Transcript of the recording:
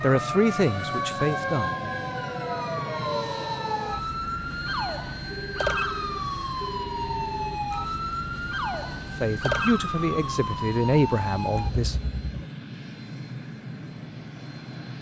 There are three things which faith does. Faith are beautifully exhibited in Abraham on this